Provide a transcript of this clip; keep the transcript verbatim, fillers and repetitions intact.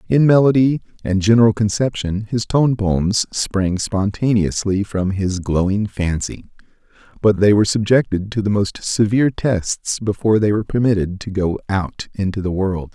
In melody and general conception, his tone poems sprang spontaneously from his glowing fancy, but they were subjected to the most severe tests before they were permitted to go out into the world.